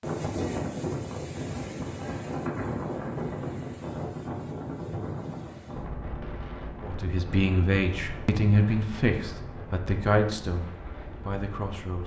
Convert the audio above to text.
To his being of age, everything had been fixed at the guidestone by the crossroads.